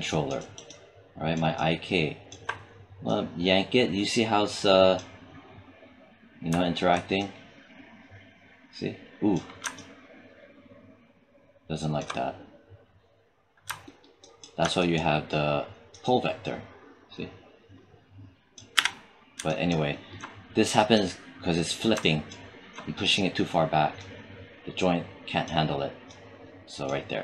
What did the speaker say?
controller, right? My IK. Well, yank it. You see how it's you know, interacting? See? Ooh. Doesn't like that. That's why you have the pull vector. See? But anyway, this happens because it's flipping. You're pushing it too far back. The joint can't handle it. So right there.